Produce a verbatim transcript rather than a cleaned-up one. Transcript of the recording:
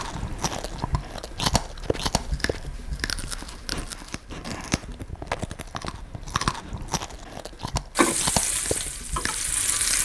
(no speech)